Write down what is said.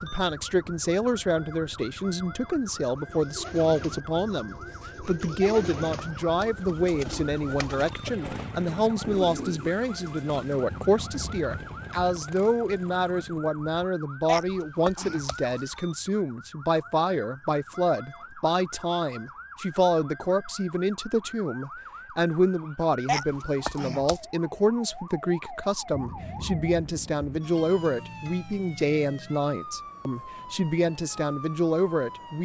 The panic-stricken sailors ran to their stations and took in sail before the squall was upon them. But the gale did not drive the waves in any one direction, and the helmsman lost his bearings and did not know what course to steer. As though it matters in what manner the body, once it is dead, is consumed, by fire, by flood, by time. She followed the corpse even into the tomb, and when the body had been placed in the vault, in accordance with the Greek custom, she began to stand vigil over it, weeping day and night.